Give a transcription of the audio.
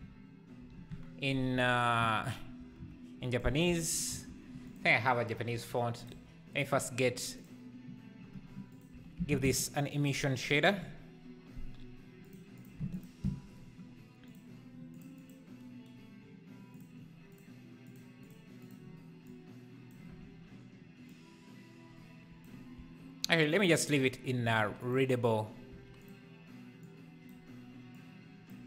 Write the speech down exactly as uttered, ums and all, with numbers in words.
in uh, in Japanese. I think I have a Japanese font. Let me first get give this an emission shader. Okay, let me just leave it in a readable